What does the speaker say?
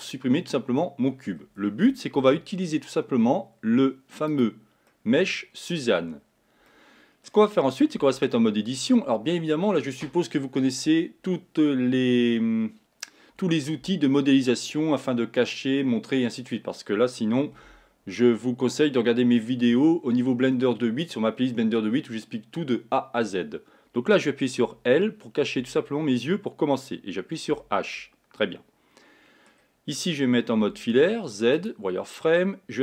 supprimer tout simplement mon cube. Le but, c'est qu'on va utiliser tout simplement le fameux Mesh Suzanne. Ce qu'on va faire ensuite, c'est qu'on va se mettre en mode édition. Alors bien évidemment, là je suppose que vous connaissez tous les outils de modélisation afin de cacher, montrer et ainsi de suite. Parce que là sinon, je vous conseille de regarder mes vidéos au niveau Blender 2.8 sur ma playlist Blender 2.8 où j'explique tout de A à Z. Donc là je vais appuyer sur L pour cacher tout simplement mes yeux pour commencer. Et j'appuie sur H. Très bien. Ici je vais mettre en mode filaire, Z, wireframe.